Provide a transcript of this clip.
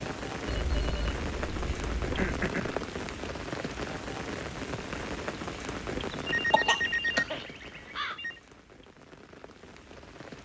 (no speech)